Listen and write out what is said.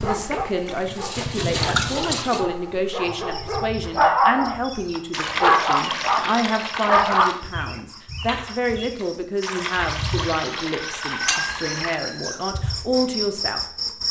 For the second, I shall stipulate that for my trouble in negotiation and persuasion, and helping you to this fortune, I have £500. That's very little, because you have the right lips and clustering hair and whatnot, all to yourself.